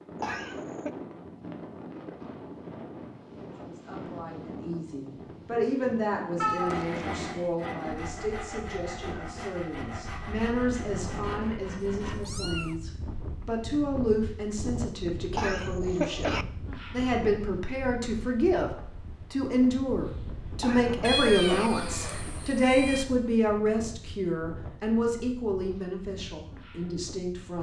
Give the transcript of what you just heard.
It's unlined and easy. But even that was spoiled by the state's suggestion of surliness. Manners as fine as Mrs. McLean's, but too aloof and sensitive to care for leadership. They had been prepared to forgive, to endure, to make every allowance. Today this would be a rest cure and was equally beneficial and distinct from